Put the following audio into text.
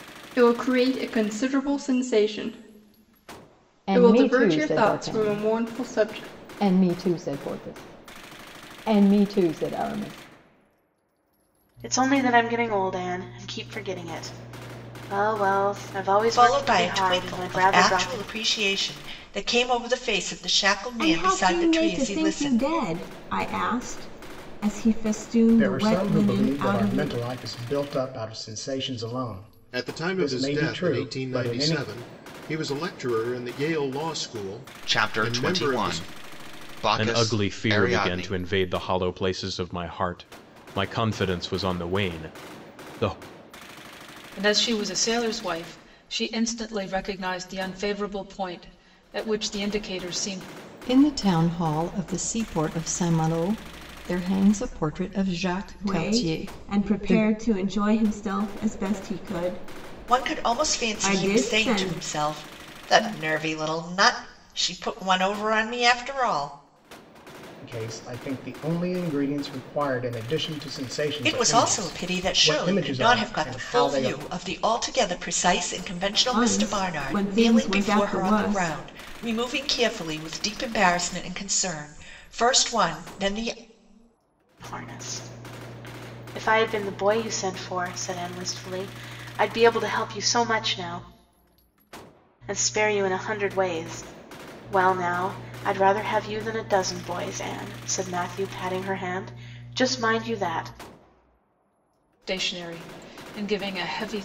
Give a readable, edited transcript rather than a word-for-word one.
It will create a considerable sensation. And it will divert your thoughts from a mournful subject. And me too, said Porthos. And me too, said Aramis. It's only that I'm getting old, Anne, and keep forgetting it. Well, I've always worked pretty hard, and I'd rather drop it. Actual appreciation that came over the face of the shackled man beside the tree as he listened. "And how came you to think you dead?" I asked, as he festooned the wet linen out of the... There were some who believed that our mental life is built up out of sensations alone. At the time of his death in 1897, he was a lecturer in the Yale Law School. Chapter 21. An ugly fear began to invade the hollow places of my heart. My confidence was on the wane. And as she was a sailor's wife, she instantly recognized the unfavorable point at which the indicators seemed... In the town hall of the seaport of Saint-Malo, there hangs a portrait of Jacques Cartier. And prepared to enjoy himself as best he could. One could almost fancy he was saying to himself, "That nervy little nut, she put one over on me after all." Case, I think the only ingredients required in addition to sensations. It was also a pity that Shirley could not have got the full view of the altogether precise and conventional Mr. Barnard kneeling before her on the ground, removing carefully with deep embarrassment and concern, first one, then the harness. "If I had been the boy you sent for," said Anne wistfully, "I'd be able to help you so much now, and spare you in 100 ways." "Well now, I'd rather have you than a dozen boys, Anne," said Matthew, patting her hand. "Just mind you that." Stationary, and giving a heavy